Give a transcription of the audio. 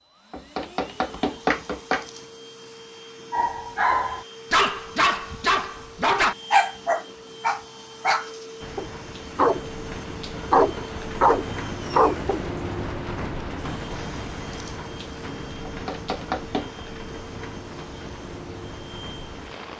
(no speech)